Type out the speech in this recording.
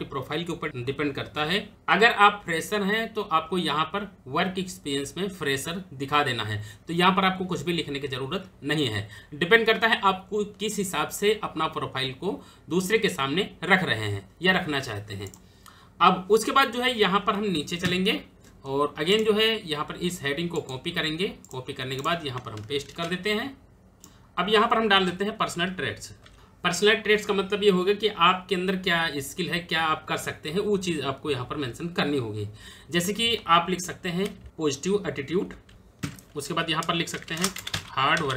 Profile के ऊपर depend करता है। अगर आप फ्रेशर हैं तो आपको यहाँ पर वर्क एक्सपीरियंस में फ्रेशर दिखा देना है, तो यहाँ पर आपको कुछ भी लिखने की ज़रूरत नहीं है। डिपेंड करता है आपको किस हिसाब से अपना प्रोफाइल को दूसरे के सामने रख रहे हैं या रखना चाहते हैं। अब उसके बाद जो है यहाँ पर हम नीचे चलेंगे और अगेन जो है यहाँ पर इस हेडिंग को कॉपी करेंगे। कॉपी करने के बाद यहाँ पर हम पेस्ट कर देते हैं। अब यहाँ पर हम डाल देते हैं पर्सनल ट्रेट्स। पर्सनल ट्रेट्स का मतलब ये होगा कि आपके अंदर क्या स्किल है, क्या आप कर सकते हैं, वो चीज़ आपको यहाँ पर मेंशन करनी होगी। जैसे कि आप लिख सकते हैं पॉजिटिव एटीट्यूड, उसके बाद यहाँ पर लिख सकते हैं हार्ड वर्क।